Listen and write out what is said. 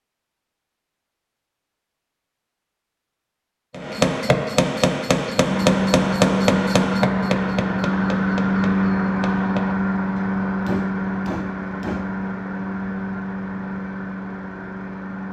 (no speech)